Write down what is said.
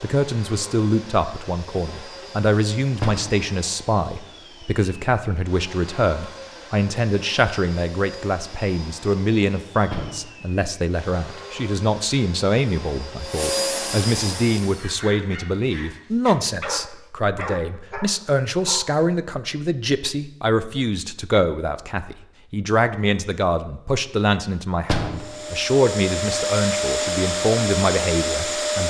The curtains were still looped up at one corner, and I resumed my station as spy, because if Catherine had wished to return, I intended shattering their great glass panes to 1,000,000 of fragments unless they let her out. She does not seem so amiable, I thought, as Mrs. Dean would persuade me to believe. "Nonsense!" cried the dame. "Miss Earnshaw scouring the country with a gypsy?" I refused to go without Cathy. He dragged me into the garden, pushed the lantern into my hand, assured me that Mr. Earnshaw should be informed of my behaviour, and